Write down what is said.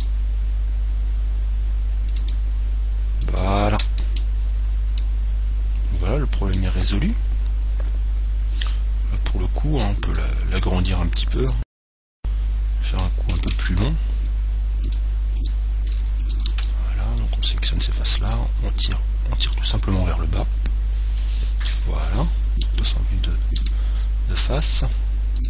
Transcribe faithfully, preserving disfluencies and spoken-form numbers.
Voilà. Voilà, le problème est résolu. Là, pour le coup, on peut l'agrandir un petit peu. Faire un coup un peu plus long. Voilà, donc on sélectionne ces faces-là. On tire, on tire tout simplement vers le bas. Voilà, deux cent vues de, de face.